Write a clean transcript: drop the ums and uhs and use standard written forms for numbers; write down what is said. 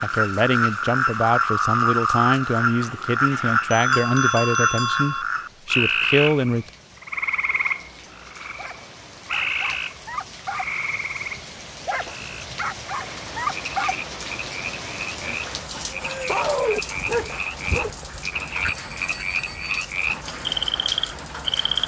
After letting it jump about for some little time to amuse the kittens and attract their undivided attention, she would kill and return.